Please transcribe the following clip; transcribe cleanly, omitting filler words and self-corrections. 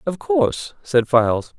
"Of course," said Files.